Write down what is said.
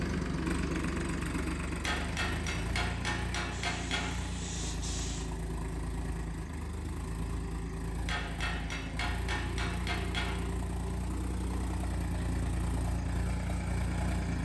(no speech)